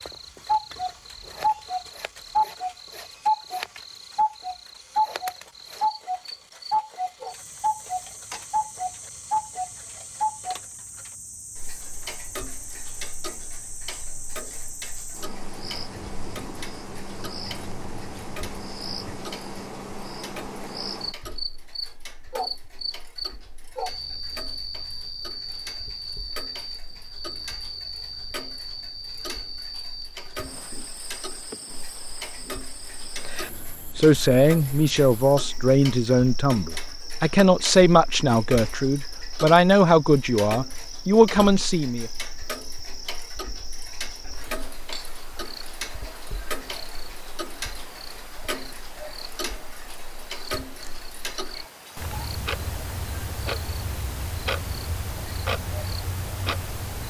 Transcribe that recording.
So saying, Michel Voss drained his own tumbler. I cannot say much now, Gertrude, but I know how good you are. You will come and see me.